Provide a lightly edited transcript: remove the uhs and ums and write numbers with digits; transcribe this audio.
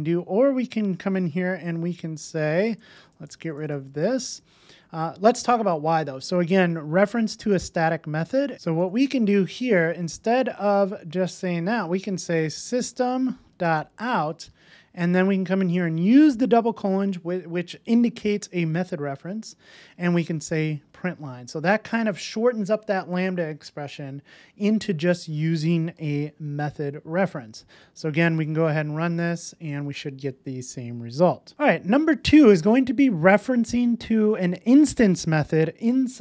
do, or we can come in here and we can say, let's get rid of this. Let's talk about why though. So again, reference to a static method. So what we can do here, instead of just saying that, we can say system.out, and then we can come in here and use the double colon, which indicates a method reference, and we can say print line. So that kind of shortens up that Lambda expression into just using a method reference. So again, we can go ahead and run this and we should get the same result. All right, number 2 is going to be referencing to an instance method inside